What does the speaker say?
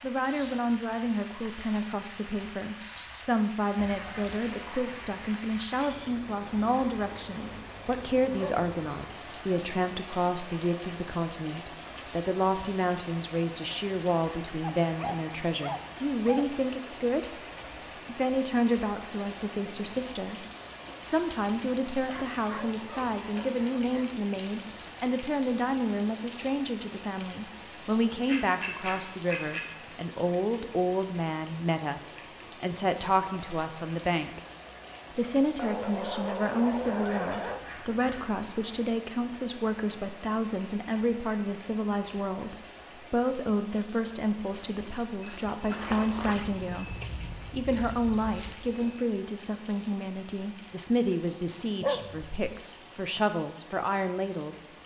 The rider went on driving her quill pen across the paper. Some 5 minutes later the quill stuck and sent a shower of inkblots in all directions. What cared these Argonauts, who had tramped across the width of the continent, that the lofty mountains raised a sheer wall between them and their treasure? Do you really think it's good? Fanny turned about so as to face her sister. Sometimes he would appear at the house in disguise and give a new name to the maid, and appear in the dining room as a stranger to the family. When we came back across the river, an old man met us and sat talking to us on the bank. The Sanitary Commission of our own Civil War, the Red Cross, which today counts its workers by thousands in every part of the civilized world, both owed their first impulse to the pebble dropped by Florence Nightingale. Even her own life, given freely to suffering humanity. The smithy was besieged for picks, for shovels, for iron ladles.